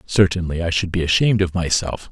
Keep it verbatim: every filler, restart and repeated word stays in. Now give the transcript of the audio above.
Certainly I should be ashamed of myself,